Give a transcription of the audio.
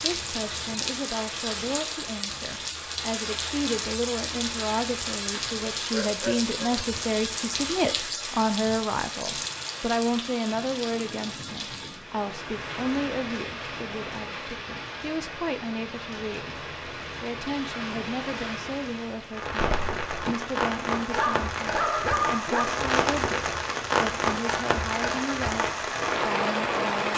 This question Isabel forbore to answer, as it exceeded the little interrogatory to which she had deemed it necessary to submit on her arrival. "But I won't say another word against him. I'll speak only of you," said the Archdeacon. She was quite unable to read. Her attention had never been so little of her time. Mr. Bantling declined her, and Jasper observed it, lifting his head higher than the rest, bowing rather